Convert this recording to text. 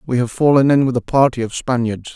We have fallen in with a party of Spaniards.